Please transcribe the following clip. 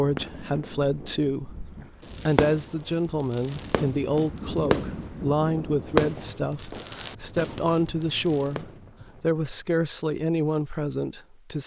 George had fled too, and as the gentleman in the old cloak, lined with red stuff, stepped onto the shore, there was scarcely anyone present